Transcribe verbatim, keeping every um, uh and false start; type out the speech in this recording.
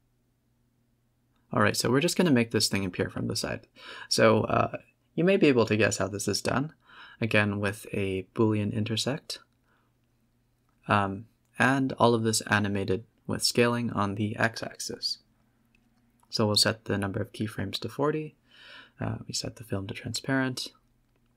All right, so we're just going to make this thing appear from the side. So uh, you may be able to guess how this is done. Again, with a Boolean intersect. Um, and all of this animated with scaling on the x-axis. So we'll set the number of keyframes to forty. Uh, we set the film to transparent.